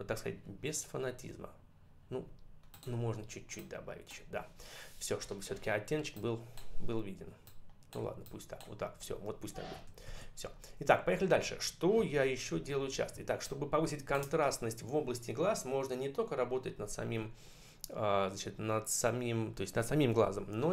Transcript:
так сказать, без фанатизма. Ну, можно чуть-чуть добавить еще, да. Все, чтобы все-таки оттеночек был виден. Ну ладно, пусть так, вот так, все, вот пусть так будет. Все. Итак, поехали дальше. Что я еще делаю часто? Итак, чтобы повысить контрастность в области глаз, можно не только работать над самим, то есть над самим глазом, но